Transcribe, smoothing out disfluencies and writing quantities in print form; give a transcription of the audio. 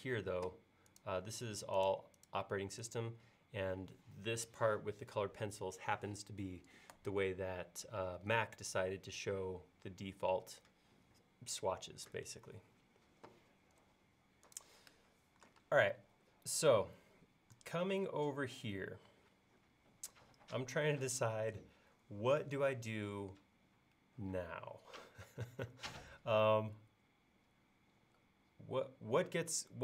Here though, this is all operating system, and this part with the colored pencils happens to be the way that Mac decided to show the default swatches, basically. All right, so coming over here, I'm trying to decide, what do I do now? What